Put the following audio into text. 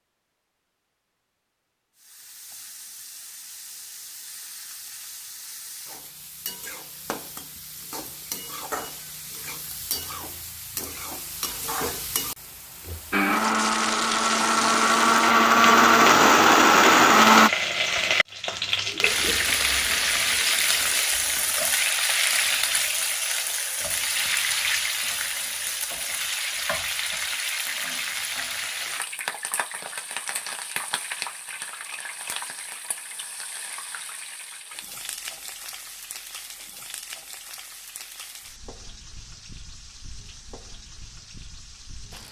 (no speech)